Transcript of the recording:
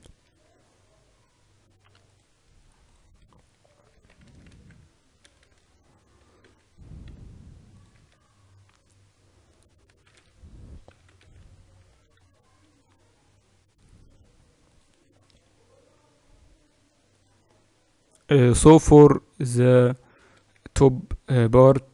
So for the top part